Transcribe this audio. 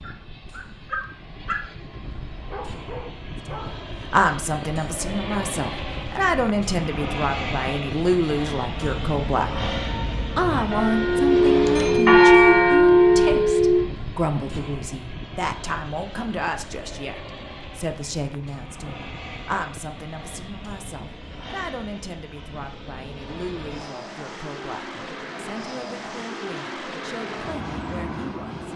I'm something of a singer myself, and I don't intend to be throttled by any Lulus like your Cole Blackhawk. I want something I can chew and taste, grumbled the Woozy. That time won't come to us just yet, said the Shaggy Man Steward. I'm something of a singer myself, and I don't intend to be throttled by any Lulus like your Cole Blackhawk. Santa of the Clear Green showed plainly where he was.